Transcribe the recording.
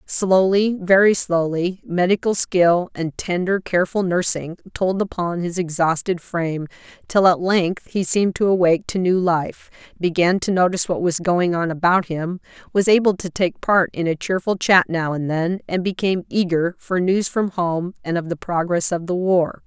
Slowly, very slowly, medical skill and tender, careful nursing told upon his exhausted frame, till at length he seemed to awake to new life, began to notice what was going on about him, was able to take part in a cheerful chat now and then, and became eager for news from home and of the progress of the war.